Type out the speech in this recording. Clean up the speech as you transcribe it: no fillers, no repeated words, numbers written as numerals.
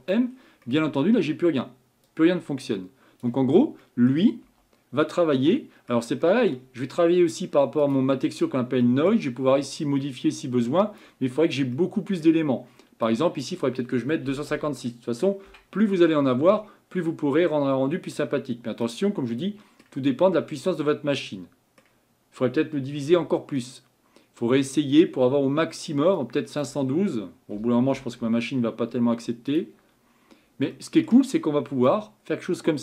M, bien entendu, là, j'ai plus rien. Plus rien ne fonctionne. Donc, en gros, lui va travailler. Alors, c'est pareil. Je vais travailler aussi par rapport à ma texture qu'on appelle noise. Je vais pouvoir ici modifier si besoin. Mais il faudrait que j'ai beaucoup plus d'éléments. Par exemple, ici, il faudrait peut-être que je mette 256. De toute façon, plus vous allez en avoir, plus vous pourrez rendre un rendu plus sympathique. Mais attention, comme je vous dis, tout dépend de la puissance de votre machine. Il faudrait peut-être le diviser encore plus. Il faudrait essayer pour avoir au maximum, peut-être 512. Bon, au bout d'un moment, je pense que ma machine ne va pas tellement accepter. Mais ce qui est cool, c'est qu'on va pouvoir faire quelque chose comme